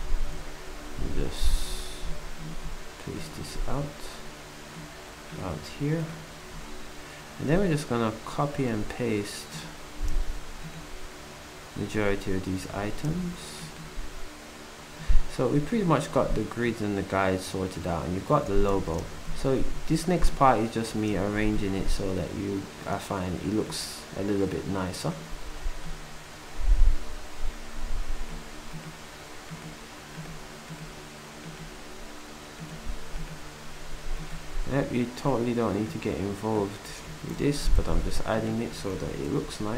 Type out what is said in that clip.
Just paste this out here, and then we're just gonna copy and paste majority of these items. So we pretty much got the grids and the guides sorted out, and you've got the logo. So this next part is just me arranging it so that I find it looks a little bit nicer. Yep, you totally don't need to get involved with this, but I'm just adding it so that it looks nice.